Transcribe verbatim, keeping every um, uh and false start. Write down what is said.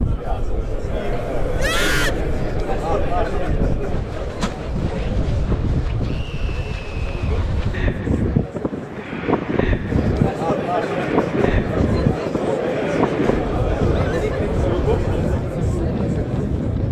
(no speech)